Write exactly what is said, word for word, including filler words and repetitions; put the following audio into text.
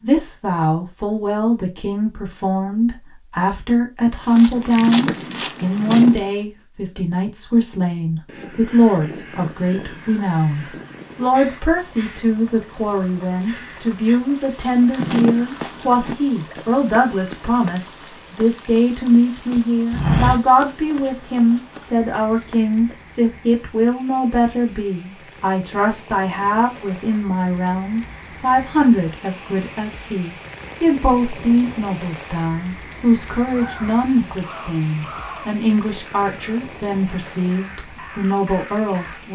This vow full well the king performed, after at Huntledown in one day fifty knights were slain, with lords of great renown. Lord Percy to the quarry went, to view the tender deer. Quoth he, Earl Douglas promised this day to meet me here. Now God be with him, said our king, sith it will no better be. I trust I have within my realm five hundred as good as he. Give both these nobles down, whose courage none could stain. An English archer then perceived the noble earl